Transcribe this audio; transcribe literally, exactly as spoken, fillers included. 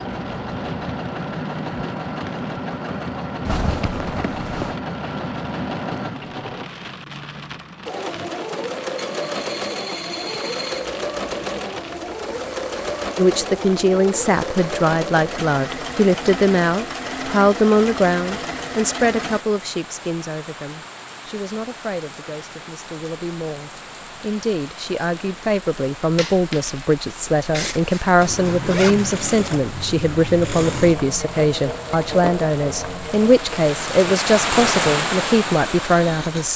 in which the congealing sap had dried like blood. He lifted them out, piled them on the ground, and spread a couple of sheepskins over them. She was not afraid of the ghost of Mister Willoughby Moore. Indeed, she argued favourably from the baldness of Bridget's letter in comparison with the reams of sentiment she had written upon the previous occasion, large landowners, in which case it was just possible Macheath might be thrown out of his